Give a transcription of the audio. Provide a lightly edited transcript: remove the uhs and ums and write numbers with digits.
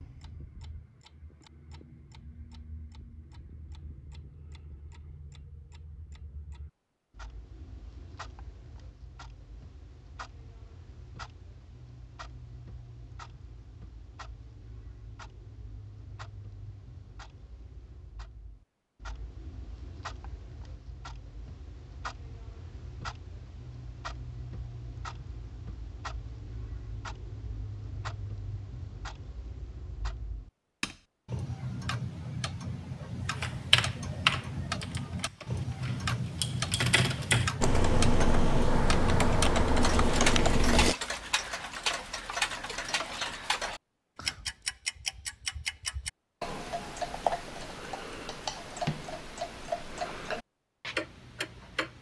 (no speech)